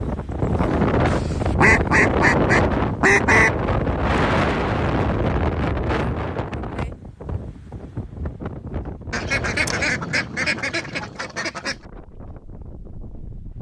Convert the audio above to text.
(no speech)